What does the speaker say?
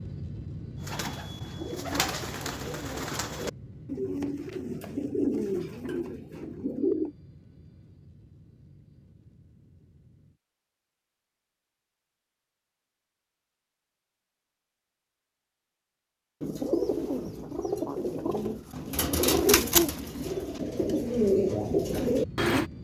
(no speech)